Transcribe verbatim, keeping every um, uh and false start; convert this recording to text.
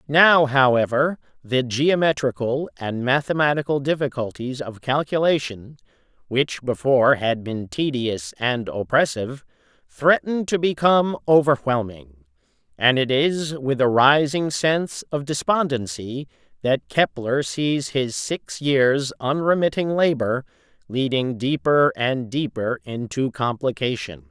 Now, however, the geometrical and mathematical difficulties of calculation, which before had been tedious and oppressive, threatened to become overwhelming, and it is with a rising sense of despondency that Kepler sees his six years' unremitting labor leading deeper and deeper into complication.